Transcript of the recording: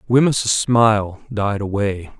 Wemyss's smile died away.